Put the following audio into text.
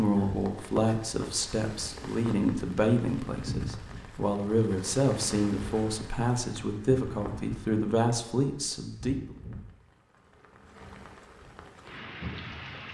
innumerable flights of steps leading to bathing places, while the river itself seemed to force a passage with difficulty through the vast fleets of deep